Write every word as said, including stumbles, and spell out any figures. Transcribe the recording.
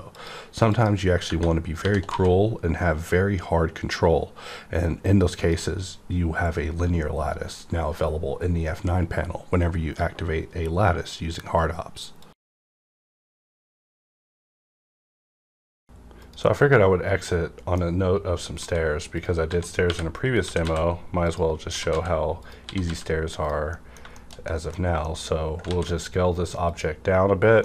Sometimes you actually want to be very cruel and have very hard control, and in those cases you have a linear lattice now available in the F nine panel whenever you activate a lattice using hard hops. So I figured I would exit on a note of some stairs because I did stairs in a previous demo. Might as well just show how easy stairs are as of now. So we'll just scale this object down a bit